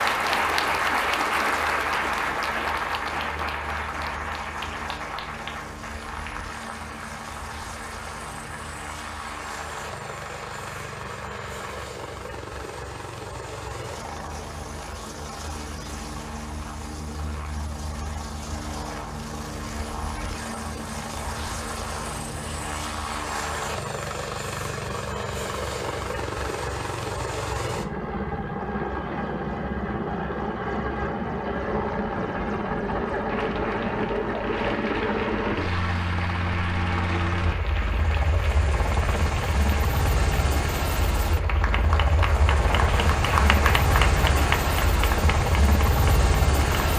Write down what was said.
(no speech)